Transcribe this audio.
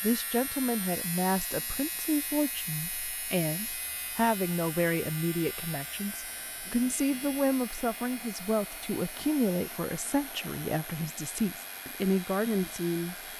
This gentleman had amassed a princely fortune, and, having no very immediate connections, conceived the whim of suffering his wealth to accumulate for a century after his decease. In a garden scene,